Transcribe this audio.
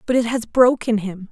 but it has broken him.